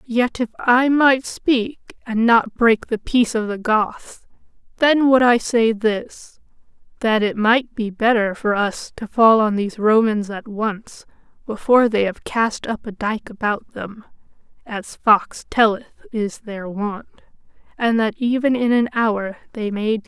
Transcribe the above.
Yet if I might speak, and not break the peace of the Goths, then would I say this, that it might be better for us to fall on these Romans at once, before they have cast up a dike about them, as Fox telleth is their wont, and that even in an hour they may